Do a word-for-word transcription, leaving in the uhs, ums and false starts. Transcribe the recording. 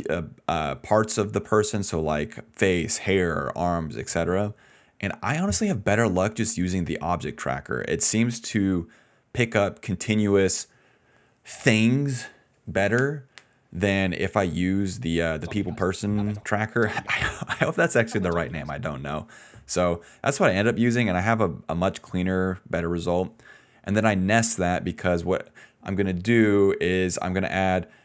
uh, uh, parts of the person. So like face, hair, arms, et cetera. And I honestly have better luck just using the object tracker. It seems to pick up continuous things better than if I use the uh, the people person tracker. I hope that's actually the right name. I don't know. So that's what I end up using, and I have a, a much cleaner, better result. And then I nest that because what I'm gonna do is I'm gonna add